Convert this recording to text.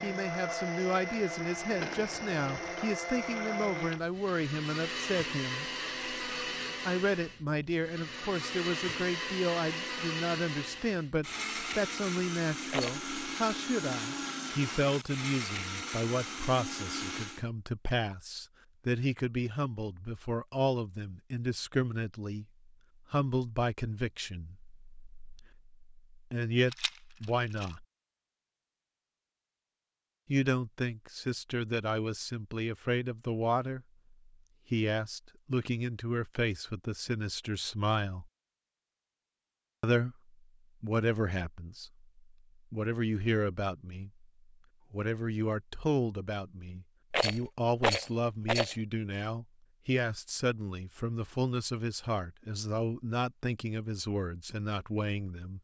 He may have some new ideas in his head just now. He is thinking them over, and I worry him and upset him. I read it, my dear, and of course there was a great deal I did not understand, but that's only natural. How should I? He fell to musing by what process it could come to pass that he could be humbled before all of them indiscriminately, humbled by conviction. And yet, why not? You don't think, sister, that I was simply afraid of the water? He asked, looking into her face with a sinister smile. Mother, whatever happens, whatever you hear about me, whatever you are told about me, will you always love me as you do now? He asked suddenly, from the fullness of his heart, as though not thinking of his words and not weighing them.